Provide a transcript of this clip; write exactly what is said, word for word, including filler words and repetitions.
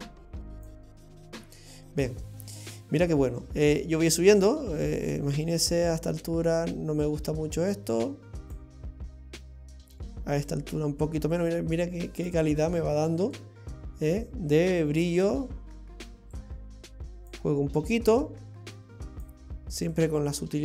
Bien, mira que bueno, eh, yo voy subiendo, eh, imagínense a esta altura no me gusta mucho esto, a esta altura un poquito menos, mira, mira qué, qué calidad me va dando, eh, de brillo, juego un poquito, siempre con la sutilidad.